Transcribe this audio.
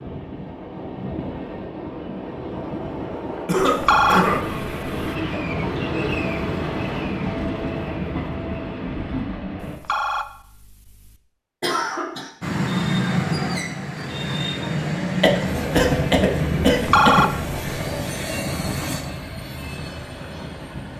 (no speech)